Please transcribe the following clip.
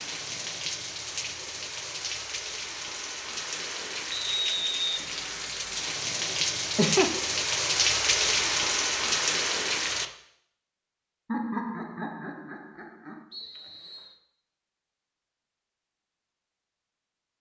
(no speech)